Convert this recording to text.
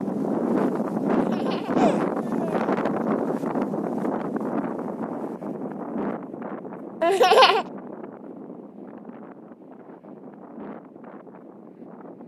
(no speech)